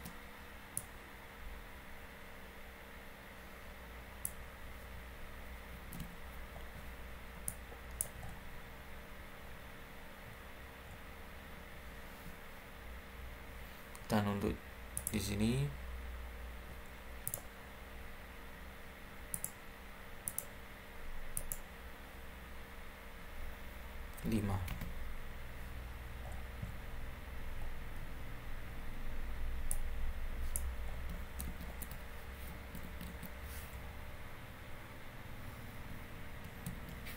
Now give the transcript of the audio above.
Dan untuk di sini